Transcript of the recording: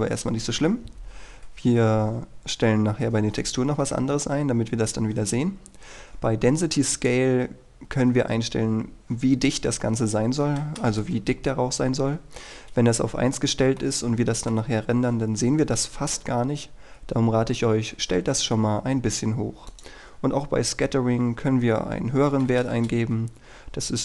Aber erstmal nicht so schlimm. Wir stellen nachher bei den Texturen noch was anderes ein, damit wir das dann wieder sehen. Bei Density Scale können wir einstellen, wie dicht das Ganze sein soll, also wie dick der Rauch sein soll. Wenn das auf 1 gestellt ist und wir das dann nachher rendern, dann sehen wir das fast gar nicht. Darum rate ich euch, stellt das schon mal ein bisschen hoch. Und auch bei Scattering können wir einen höheren Wert eingeben. Das ist